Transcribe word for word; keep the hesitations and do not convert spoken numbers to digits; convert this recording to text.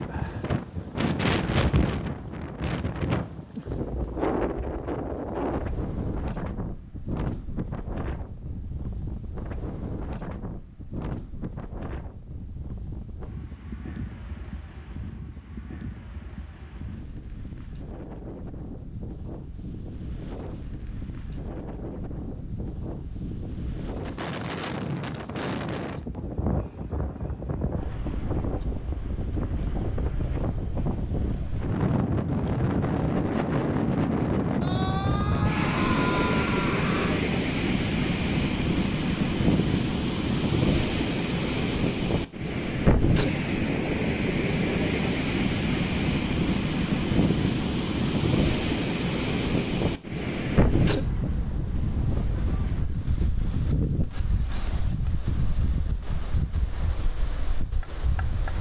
(no speech)